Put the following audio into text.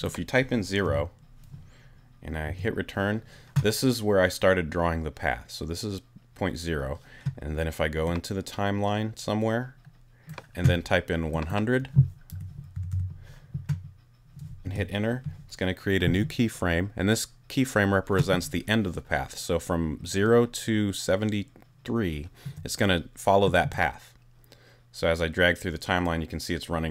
So if you type in 0 and I hit return, this is where I started drawing the path. So this is point 0. And then if I go into the timeline somewhere and then type in 100 and hit enter, it's going to create a new keyframe, and this keyframe represents the end of the path. So from 0 to 73, it's going to follow that path. So as I drag through the timeline, you can see it's running